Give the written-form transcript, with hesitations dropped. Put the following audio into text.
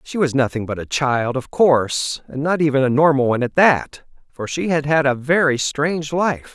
She was nothing but a child, of course, and not even a normal one at that, for she had had a very strange life.